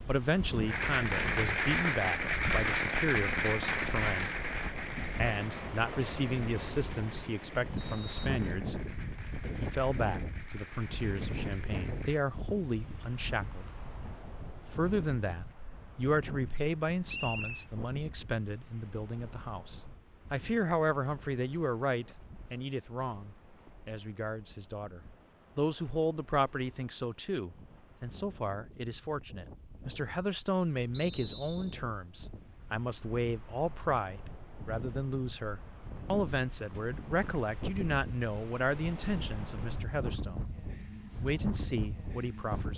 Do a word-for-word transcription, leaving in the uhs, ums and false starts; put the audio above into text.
But eventually Conde was beaten back by the superior force of Turenne, and, not receiving the assistance he expected from the Spaniards, he fell back to the frontiers of Champagne. They are wholly unshackled. Further than that, you are to repay by installments the money expended in the building of the house. I fear, however, Humphrey, that you are right and Edith wrong as regards his daughter. Those who hold the property think so too, and so far it is fortunate. Mister Heatherstone may make his own terms. I must waive all pride rather than lose her. At all events, Edward, recollect you do not know what are the intentions of Mister Heatherstone. Wait and see what he proffers.